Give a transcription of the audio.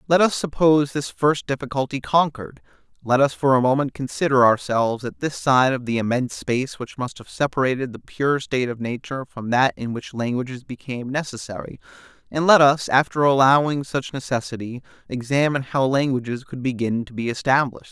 Let us suppose this first difficulty conquered. Let us for a moment consider ourselves at this side of the immense space which must have separated the pure state of nature from that in which languages became necessary. And let us, after allowing such necessity, examine how languages could begin to be established.